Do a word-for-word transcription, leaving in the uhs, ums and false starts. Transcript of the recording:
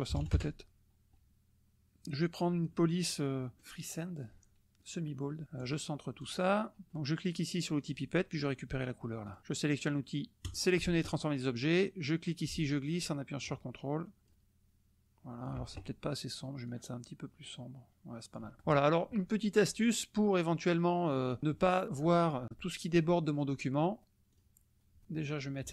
soixante peut-être. Je vais prendre une police euh, Freesand, semi-bold. Euh, je centre tout ça. Donc je clique ici sur l'outil pipette, puis je récupère la couleur là. Je sélectionne l'outil sélectionner et transformer des objets. Je clique ici, je glisse en appuyant sur contrôle. Voilà, alors c'est peut-être pas assez sombre, je vais mettre ça un petit peu plus sombre. Ouais, c'est pas mal. Voilà, alors une petite astuce pour éventuellement euh, ne pas voir tout ce qui déborde de mon document. Déjà, je vais mettre